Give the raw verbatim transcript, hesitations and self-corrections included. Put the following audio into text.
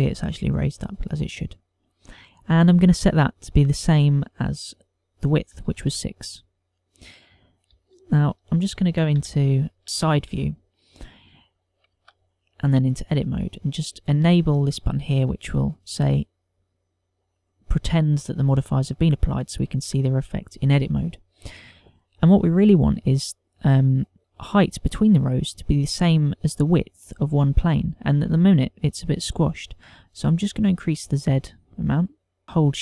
It's actually raised up as it should. And I'm going to set that to be the same as the width, which was six. Now, I'm just going to go into side view and then into edit mode and just enable this button here, which will say pretends that the modifiers have been applied so we can see their effect in edit mode. And what we really want is um, height between the rows to be the same as the width of one plane, and at the minute it's a bit squashed. So I'm just going to increase the Z amount, hold